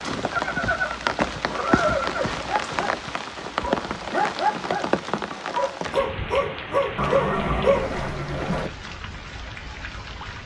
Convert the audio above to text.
(no speech)